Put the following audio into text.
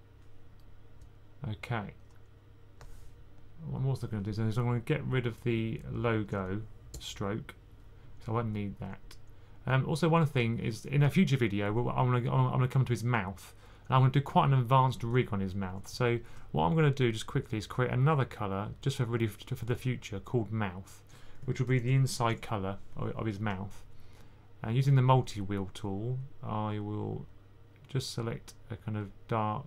Okay. What I'm also going to do is I'm going to get rid of the logo stroke, so I won't need that. Also, one thing is in a future video, I'm going to come to his mouth, and I'm going to do quite an advanced rig on his mouth. So what I'm going to do just quickly is create another colour just for the future called mouth, which will be the inside colour of his mouth. And using the multi-wheel tool, I will just select a kind of dark